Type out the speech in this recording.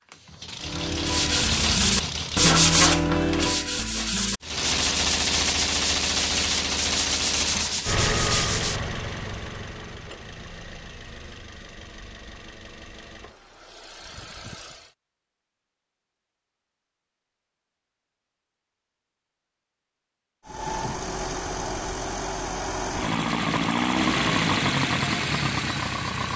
(no speech)